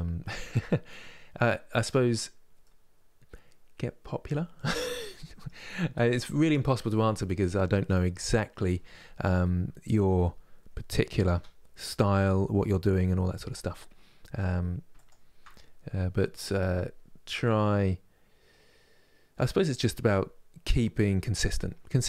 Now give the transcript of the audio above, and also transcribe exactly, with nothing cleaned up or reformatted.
Um, uh, I suppose get popular. uh, it's really impossible to answer because I don't know exactly um, your particular style, what you're doing, and all that sort of stuff. Um, uh, but uh, try. I suppose it's just about keeping consistent. Consistent.